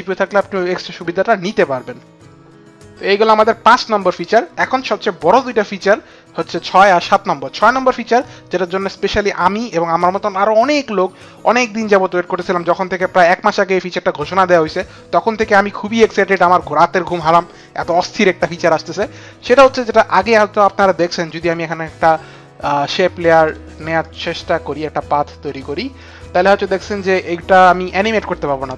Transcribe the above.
GPU থাকলে আপনি ওই এক্সট্রা সুবিধাটা নিতে পারবেন। তো এইগুলো আমাদের 5 নম্বর ফিচার। এখন সবচেয়ে বড় দুইটা ফিচার হচ্ছে 6 আর 7 নম্বর। 6 নম্বর ফিচার যেটার জন্য স্পেশালি আমি এবং আমার মতন আরও অনেক লোক অনেক দিন যাবত ওয়েট করতেছিলাম, যখন থেকে প্রায় 1 মাস আগে এই ফিচারটা ঘোষণা দেওয়া হয়েছে তখন থেকে আমি খুবই এক্সাইটেড, আমার রাতের ঘুম হারাম, এত অস্থির একটা ফিচার আসতেছে। সেটা হচ্ছে যেটা আগে হয়তো আপনারা দেখছেন, যদি আমি এখানে একটা শেপ লেয়ার নেওয়ার চেষ্টা করি, একটা পাথ তৈরি করি, তাহলে হয়তো দেখছেন যে এইটা আমি অ্যানিমেট করতে পারবো না।